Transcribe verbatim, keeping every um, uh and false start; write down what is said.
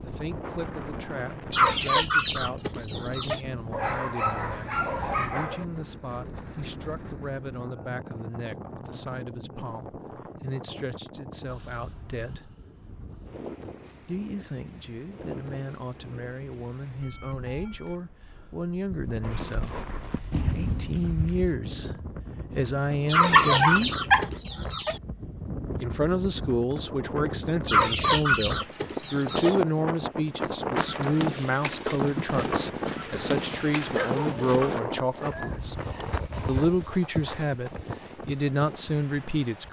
The faint click of the trap dragged it out by the writhing animal guided him, and reaching the spot, he struck the rabbit on the back of the neck with the side of his palm, and it stretched itself out dead. "Do you think, Jude, that a man ought to marry a woman his own age, or one younger than himself? Eighteen years as I am to he?" In front of the schools, which were extensive and stone-built, grew two enormous beeches with smooth mouse-colored trunks, as such trees will only grow on chalk uplands. The little creature's habit, it did not soon repeat its